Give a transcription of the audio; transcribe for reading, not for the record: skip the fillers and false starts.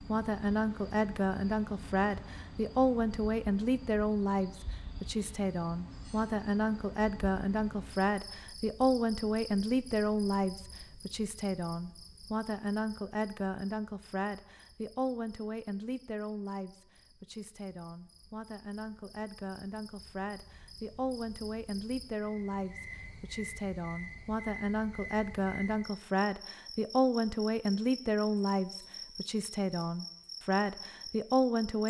Mother and Uncle Edgar and Uncle Fred, they all went away and lived their own lives, but she stayed on. Mother and Uncle Edgar and Uncle Fred, they all went away and lived their own lives, but she stayed on. Mother and Uncle Edgar and Uncle Fred, they all went away and lived their own lives, but she stayed on. Mother and Uncle Edgar and Uncle Fred, they all went away and lived their own lives, but she stayed on. Mother and Uncle Edgar and Uncle Fred, they all went away and lived their own lives, but she stayed on. Fred, they all went away.